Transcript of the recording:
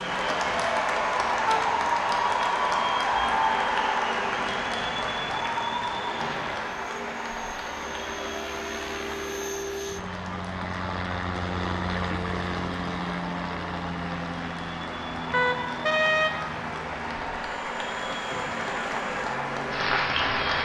(no speech)